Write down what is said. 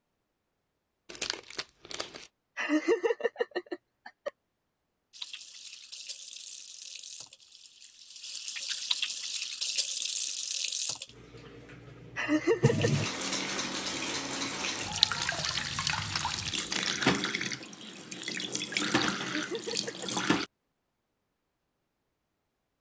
(no speech)